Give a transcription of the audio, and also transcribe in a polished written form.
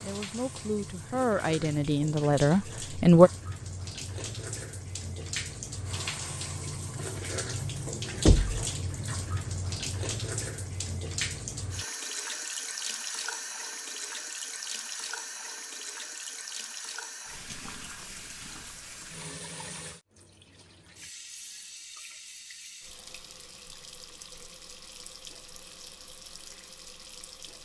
There was no clue to her identity in the letter, and what